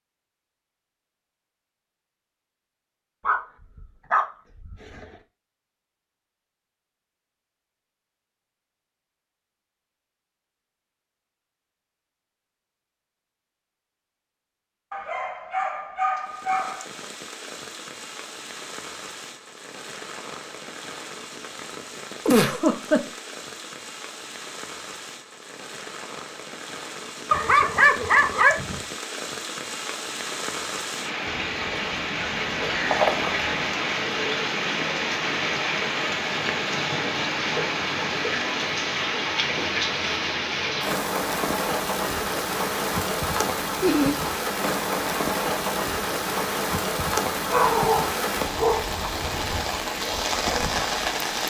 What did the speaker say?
(no speech)